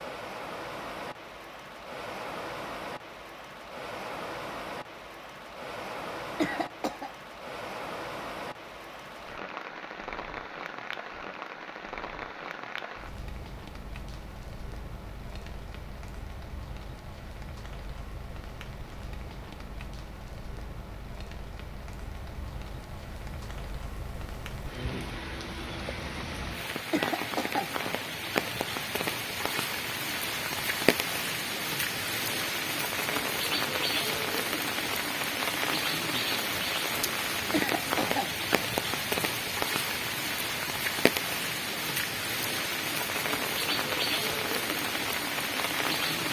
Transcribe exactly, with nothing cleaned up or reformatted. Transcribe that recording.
(no speech)